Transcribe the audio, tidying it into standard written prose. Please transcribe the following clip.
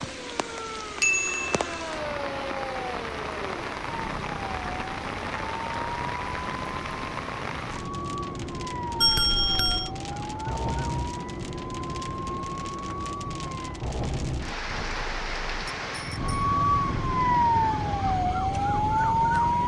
(no speech)